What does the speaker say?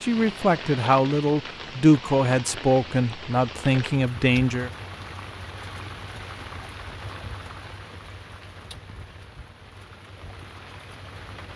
She reflected how little Duco had spoken, not thinking of danger.